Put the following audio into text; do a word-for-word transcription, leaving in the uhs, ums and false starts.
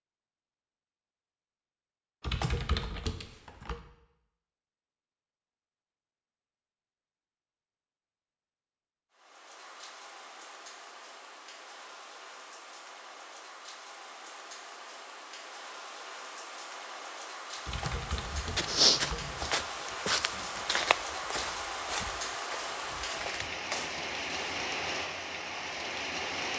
(no speech)